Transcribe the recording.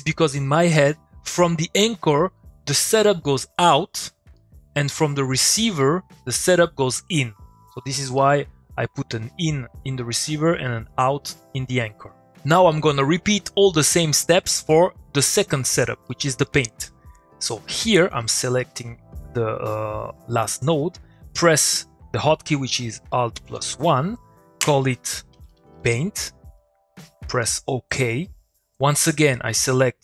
because in my head, from the anchor, the setup goes out, and from the receiver, the setup goes in. So this is why I put an in the receiver and an out in the anchor. Now I'm gonna repeat all the same steps for the second setup, which is the paint. So here I'm selecting the last node, press the hotkey, which is Alt+1, call it paint, press OK. Once again, I select